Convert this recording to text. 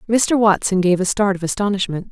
Mr. Watson gave a start of astonishment.